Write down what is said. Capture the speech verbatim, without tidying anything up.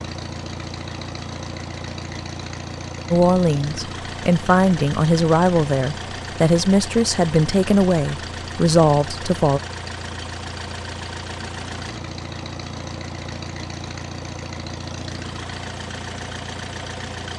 New Orleans, and finding on his arrival there that his mistress had been taken away, resolved to fall.